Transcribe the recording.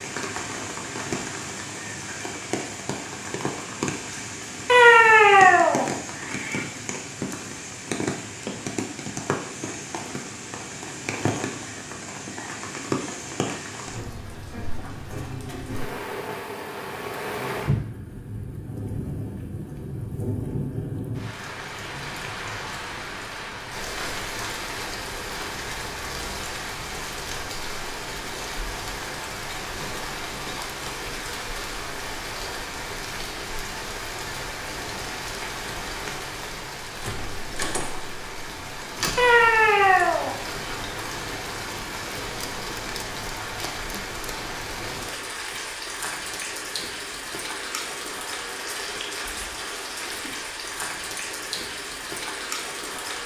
(no speech)